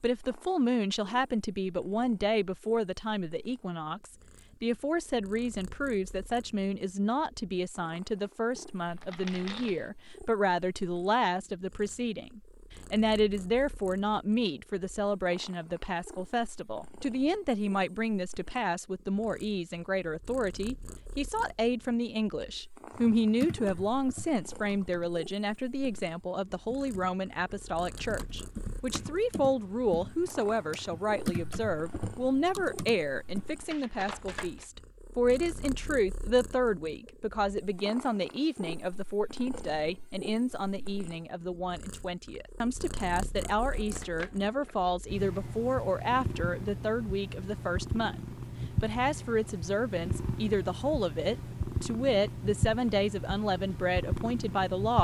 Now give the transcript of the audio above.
But if the full moon shall happen to be but 1 day before the time of the equinox, the aforesaid reason proves that such moon is not to be assigned to the first month of the new year, but rather to the last of the preceding, and that it is therefore not meet for the celebration of the Paschal festival. To the end that he might bring this to pass with the more ease and greater authority, he sought aid from the English, whom he knew to have long since framed their religion after the example of the Holy Roman Apostolic Church, which threefold rule whosoever shall rightly observe will never err in fixing the Paschal feast. For it is in truth the 3rd week, because it begins on the evening of the 14th day and ends on the evening of the 21st. It comes to pass that our Easter never falls either before or after the 3rd week of the 1st month, but has for its observance either the whole of it, to wit, the 7 days of unleavened bread appointed by the law,